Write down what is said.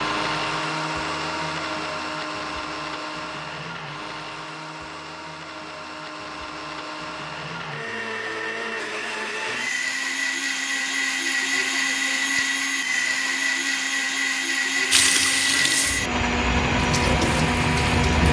(no speech)